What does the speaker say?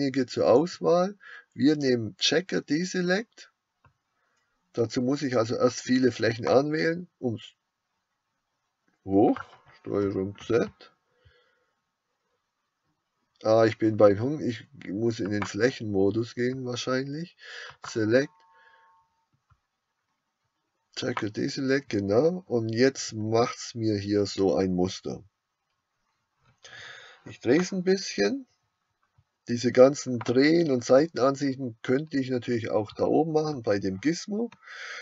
einige zur Auswahl. Wir nehmen Checker Deselect. Dazu muss ich also erst viele Flächen anwählen. Steuerung Z. Ich bin bei Home. Ich muss in den Flächenmodus gehen wahrscheinlich. Select. Checker Deselect, genau. Und jetzt macht es mir hier so ein Muster. Ich drehe es ein bisschen. Diese ganzen Drehen und Seitenansichten könnte ich natürlich auch da oben machen bei dem Gizmo.